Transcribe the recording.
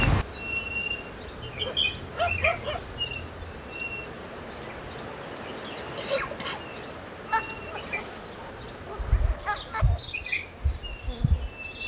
(no speech)